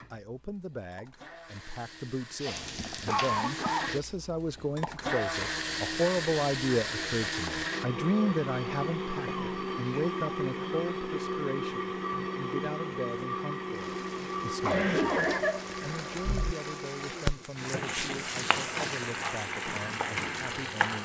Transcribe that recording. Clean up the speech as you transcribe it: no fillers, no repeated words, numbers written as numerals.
I opened the bag and packed the boots in, and then, just as I was going to close it, a horrible idea occurred to me. I dreamed that I haven't packed it, and wake up in a cold perspiration, and get out of bed and hunt for it. It's not true. On the journey the other day with them from Liverpool, I shall ever look back upon as a happy memory